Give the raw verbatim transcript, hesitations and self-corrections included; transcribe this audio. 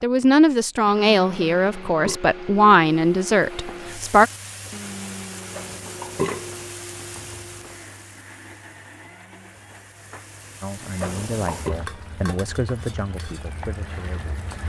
There was none of the strong ale here, of course, but wine and dessert. Spark are named alike there, and the whiskers of the jungle people quivered to their roots.